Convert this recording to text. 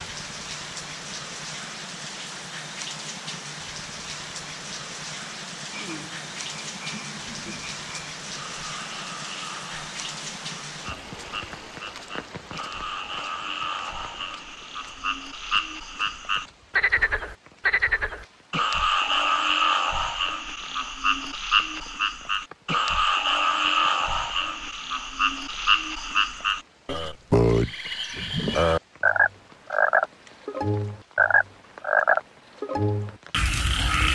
(no speech)